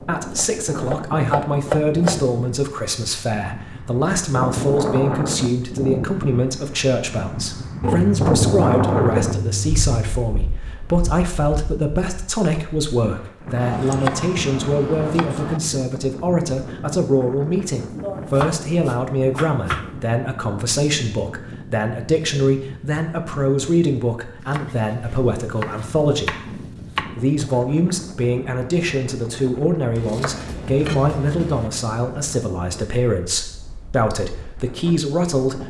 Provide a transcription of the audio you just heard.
At 6 o'clock I had my third instalment of Christmas fare, the last mouthfuls being consumed to the accompaniment of church bells. Friends prescribed a rest at the seaside for me, but I felt that the best tonic was work. Their lamentations were worthy of a Conservative orator at a rural meeting. First he allowed me a grammar, then a conversation book, then a dictionary, then a prose reading book, and then a poetical anthology. These volumes, being an addition to the 2 ordinary ones, gave my little domicile a civilized appearance. Doubted, the keys rattled,